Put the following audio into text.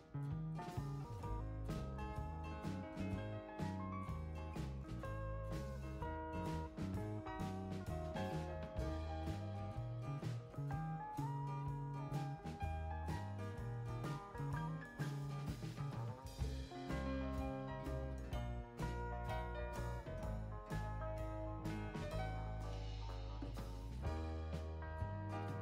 (no speech)